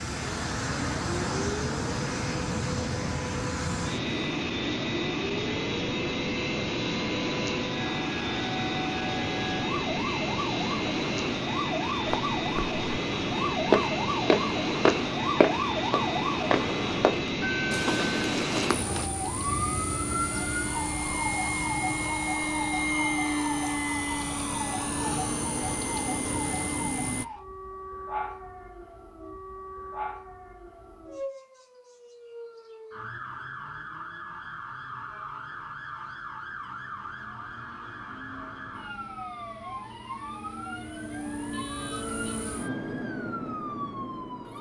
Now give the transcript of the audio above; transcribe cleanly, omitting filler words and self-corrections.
(no speech)